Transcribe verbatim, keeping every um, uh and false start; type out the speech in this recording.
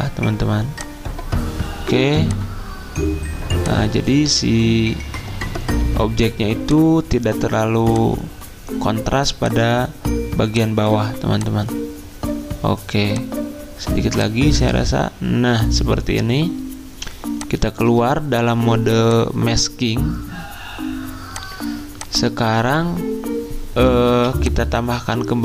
teman-teman. Oke, nah jadi si objeknya itu tidak terlalu kontras pada bagian bawah teman-teman. Oke, sedikit lagi saya rasa. Nah seperti ini. Kita keluar dalam mode masking. Sekarang eh, kita tambahkan kembali